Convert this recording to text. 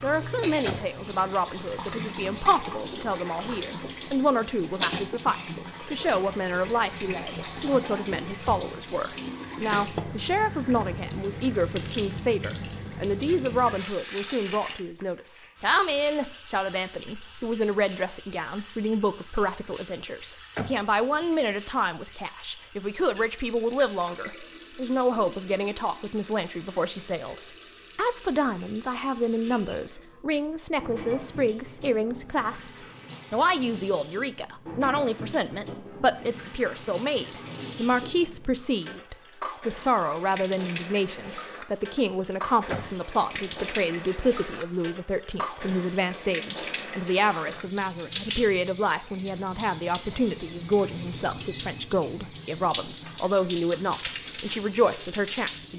There are so many tales about Robin Hood that it would be impossible to tell them all here, and one or two will have to suffice, to show what manner of life he led, and what sort of men his followers were. Now, the Sheriff of Nottingham was eager for the king's favor, and the deeds of Robin Hood were soon brought to his notice. "Come in," shouted Anthony, who was in a red dressing gown, reading a book of piratical adventures. "We can't buy 1 minute of time with cash. If we could, rich people would live longer. There's no hope of getting a talk with Miss Lantry before she sails." "As for diamonds, I have them in numbers. Rings, necklaces, sprigs, earrings, clasps." "Now I use the old Eureka, not only for sentiment, but it's the purest so made." The Marquis perceived, with sorrow rather than indignation, that the king was an accomplice in the plot which betrayed the duplicity of Louis XIII in his advanced age, and the avarice of Mazarin at a period of life when he had not had the opportunity of gorging himself with French gold. Yet Robin, although he knew it not, and she rejoiced at her chance to